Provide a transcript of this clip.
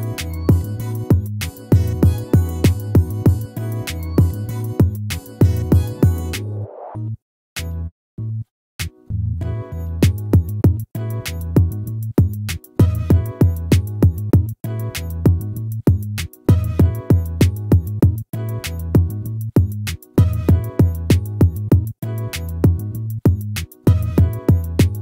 (no speech)